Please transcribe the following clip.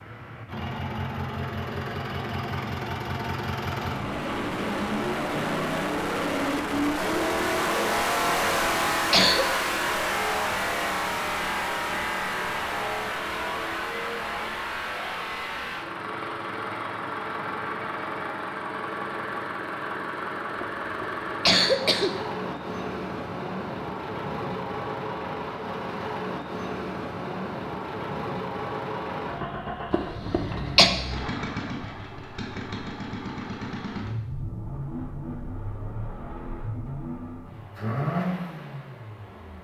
(no speech)